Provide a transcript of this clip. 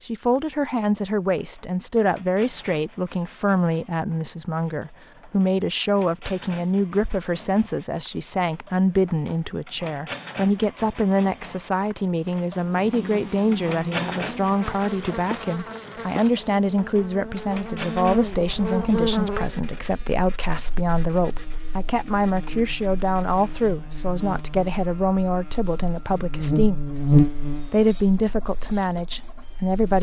She folded her hands at her waist and stood up very straight, looking firmly at Mrs. Munger, who made a show of taking a new grip of her senses as she sank unbidden into a chair. When he gets up in the next society meeting, there's a mighty great danger that he'll have a strong party to back him. I understand it includes representatives of all the stations and conditions present, except the outcasts beyond the rope. I kept my Mercutio down all through, so as not to get ahead of Romeo or Tybalt in the public esteem. They'd have been difficult to manage, and everybody